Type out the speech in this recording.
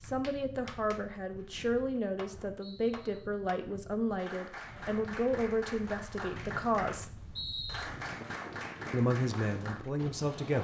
Somebody at the harbor head would surely notice that the Big Dipper light was unlighted and would go over to investigate the cause. Among his men and pulling himself together,